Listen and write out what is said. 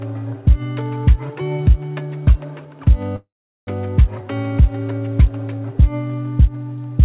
(no speech)